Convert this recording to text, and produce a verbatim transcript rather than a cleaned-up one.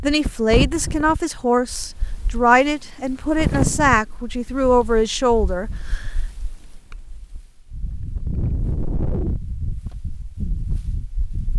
Then he flayed the skin off his horse, dried it, and put it in a sack which he threw over his shoulder.